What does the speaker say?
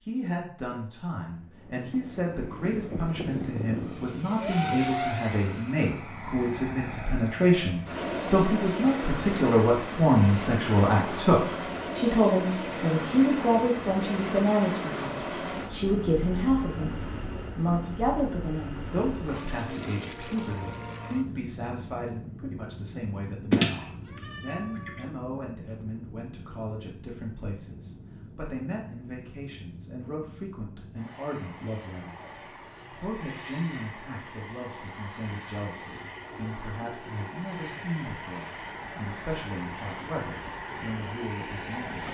He had done time, and he said the greatest punishment to him was not being able to have a mate who would submit to penetration, though he was not particular what form the sexual act took. She told him that if he would gather Bunch's bananas for her, she would give him half of them. Monkey gathered the bananas. Those who have passed the age of puberty seem to be satisfied in pretty much the same way that the men are. Then M.O. and Edmund went to college at different places, but they met in vacations and wrote frequent and ardent love letters. Both had genuine attacks of lovesickness and of jealousy, whom perhaps he has never seen before, and especially in hot weather, when the rule is needed.